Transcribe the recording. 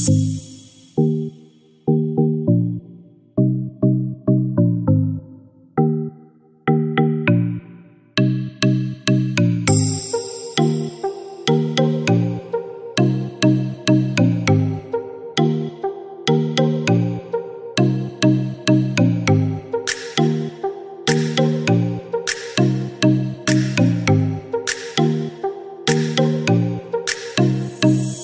(no speech)